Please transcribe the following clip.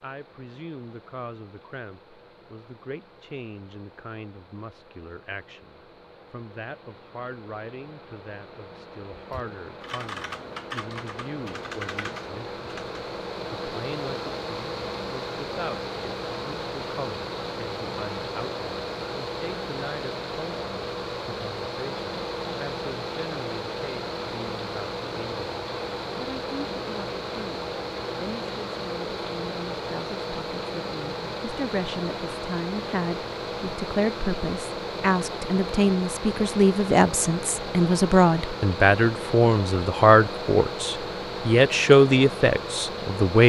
I presume the cause of the cramp was the great change in the kind of muscular action, from that of hard riding to that of still harder economy. Even the view was useful. The plain like the sea was without its beautiful color and defined outline, and stayed denied of comfort to conversation, as was generally the case being about the English. But I think it was the truth. Then his face rose and his trousers pockets revealed. Mr. Gresham at this time had, with declared purpose, asked and obtained the speaker's leave of absence, and was abroad. And battered forms of the hard forts yet show the effects of the way